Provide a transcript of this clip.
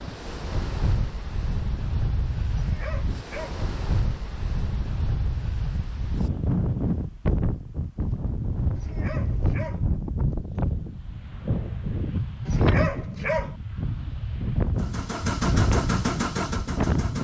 (no speech)